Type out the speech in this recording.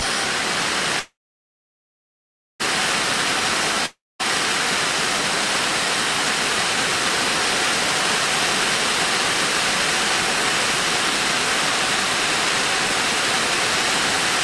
(no speech)